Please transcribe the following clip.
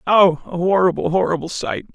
Oh, a horrible, horrible sight.